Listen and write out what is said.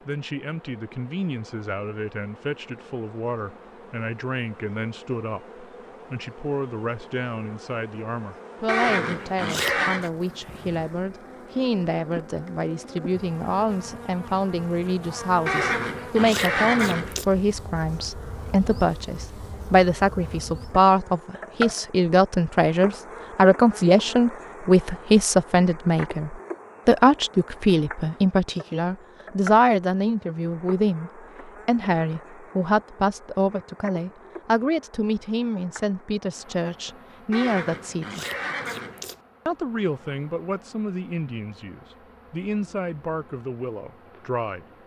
Then she emptied the conveniences out of it and fetched it full of water, and I drank and then stood up, and she poured the rest down inside the armor. To allay the terror under which he labored, he endeavored, by distributing alms and founding religious houses, to make atonement for his crimes, and to purchase, by the sacrifice of part of his ill-gotten treasures, a reconciliation with his offended Maker. The Archduke Philip, in particular, desired an interview with him, and Harry, who had passed over to Calais, agreed to meet him in St. Peter's Church, near that city. Not the real thing, but what some of the Indians use. The inside bark of the willow, dried.